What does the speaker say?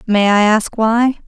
May I ask why?